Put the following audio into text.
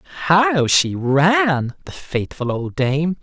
How she ran, the faithful old dame!